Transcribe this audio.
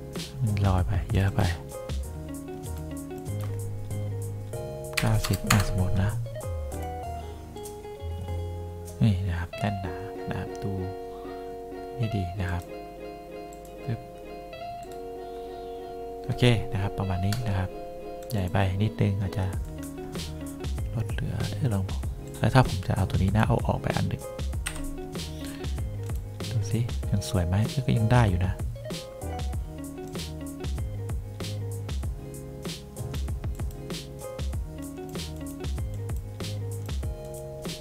ลอยไปเยอะไป90สมมตินะนี่นะครับแน่นหนานะครับดูนี่ดีนะครับโอเคนะครับประมาณนี้นะครับใหญ่ไปนิดนึงอาจจะลดเหลือลองแล้วถ้าผมจะเอาตัวนี้นะเอาออกไปอันหนึ่งดูสิยังสวยไหมก็ยังได้อยู่นะ